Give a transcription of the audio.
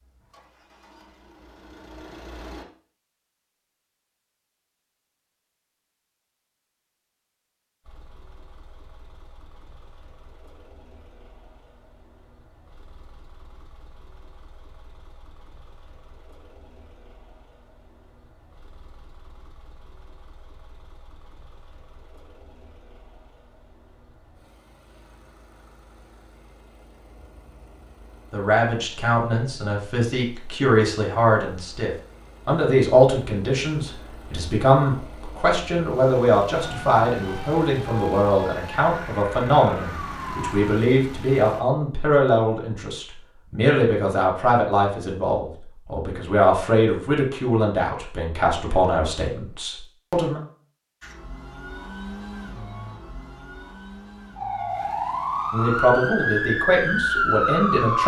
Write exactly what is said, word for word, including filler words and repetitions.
The ravaged countenance and a physique curiously hard and stiff. Under these altered conditions, it has become a question whether we are justified in withholding from the world an account of a phenomenon which we believe to be of unparalleled interest, merely because our private life is involved, or because we are afraid of ridicule and doubt being cast upon our statements. Probable that the acquaintance would end in a